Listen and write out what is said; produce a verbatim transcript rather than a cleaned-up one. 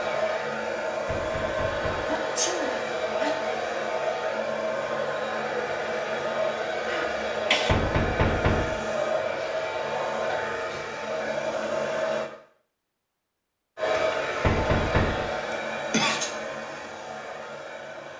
(no speech)